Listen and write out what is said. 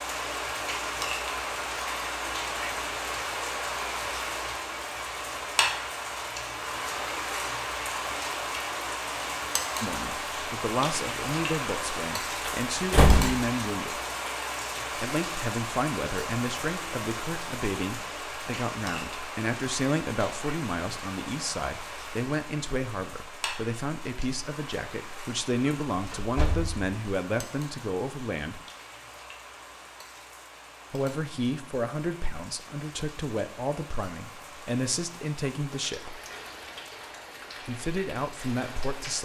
With the loss of only their boatswain and 2 or 3 men wounded. At length, having fine weather and the strength of the current abating, they got round, and after sailing about 40 miles on the east side, they went into a harbor, where they found a piece of a jacket, which they knew belonged to one of those men who had left them to go overland. However, he, for 100 pounds, undertook to wet all the priming, and assist in taking the ship, and fitted out from that port to